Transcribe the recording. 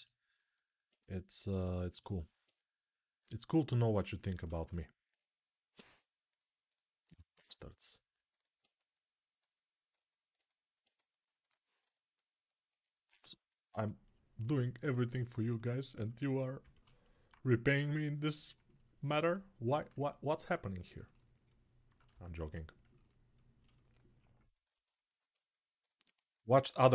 it's cool. It's cool to know what you think about me. Starts. So I'm doing everything for you guys, and you are repaying me in this matter. What's happening here? I'm joking. Watched other